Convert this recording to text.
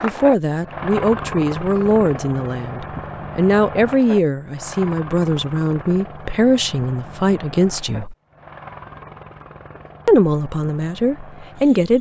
Before that, we oak trees were lords in the land, and now every year I see my brothers around me perishing in the fight against you. Animal upon the matter, and get it